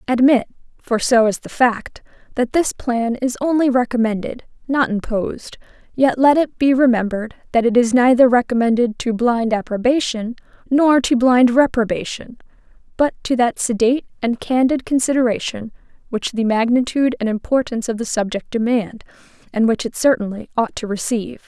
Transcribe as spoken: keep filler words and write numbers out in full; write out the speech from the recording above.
Admit, for so is the fact, that this plan is only recommended, not imposed, yet let it be remembered that it is neither recommended to blind approbation nor to blind reprobation, but to that sedate and candid consideration which the magnitude and importance of the subject demand, and which it certainly ought to receive.